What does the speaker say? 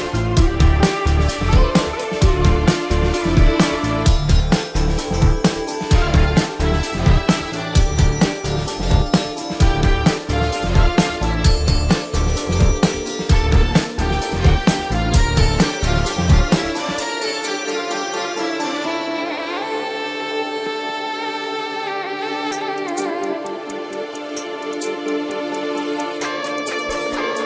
(no speech)